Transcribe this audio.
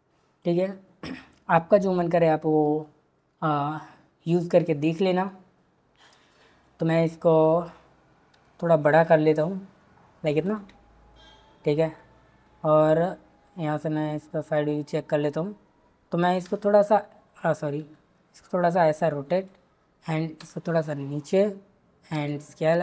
ठीक है, आपका जो मन करे आप वो यूज़ करके देख लेना। तो मैं इसको थोड़ा बड़ा कर लेता हूँ, लाइक इतना, ठीक है। और यहाँ से मैं इसका साइड व्यू चेक कर लेता हूँ। तो मैं इसको थोड़ा सा इसको थोड़ा सा ऐसा रोटेट एंड इसको थोड़ा सा नीचे एंड स्केल